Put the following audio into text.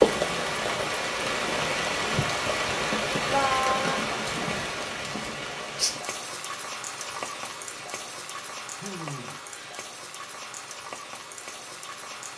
(no speech)